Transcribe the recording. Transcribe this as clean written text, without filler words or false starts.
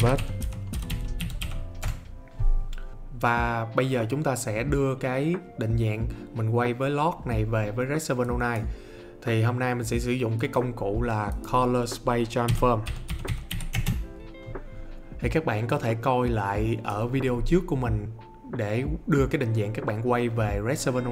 Và bây giờ chúng ta sẽ đưa cái định dạng mình quay với log này về với Red 709. Thì hôm nay mình sẽ sử dụng cái công cụ là Color Space Transform. Thì các bạn có thể coi lại ở video trước của mình để đưa cái định dạng các bạn quay về Red 709